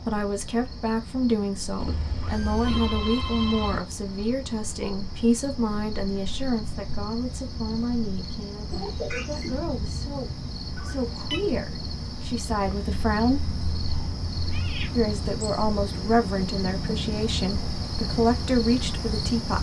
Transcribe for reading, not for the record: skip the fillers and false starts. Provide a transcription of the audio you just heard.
but I was kept back from doing so, and though I had a week or more of severe testing, peace of mind and the assurance that God would supply my need came at length. That girl was so queer, she sighed with a frown. Heroes that were almost reverent in their appreciation. The collector reached for the teapot.